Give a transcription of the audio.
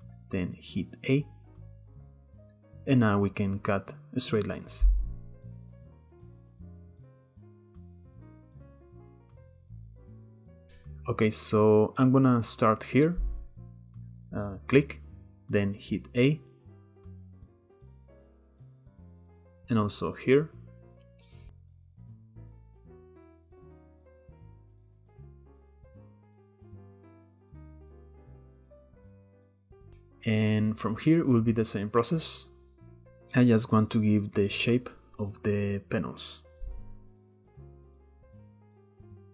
then hit A, and now we can cut straight lines. Okay, so I'm gonna start here, click, then hit A, and also here. And from here will be the same process. I just want to give the shape of the panels.